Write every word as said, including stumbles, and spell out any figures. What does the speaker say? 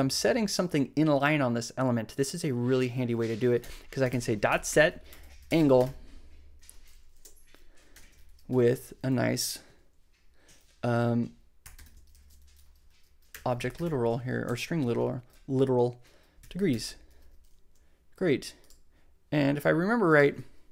I'm setting something in line on this element. This is a really handy way to do it because I can say dot set angle with a nice um, object literal here, or string literal, literal degrees. Great. And if I remember right,